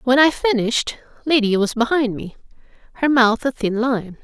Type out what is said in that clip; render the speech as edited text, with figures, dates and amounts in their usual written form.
When I finished, Lydia was behind me, her mouth a thin line.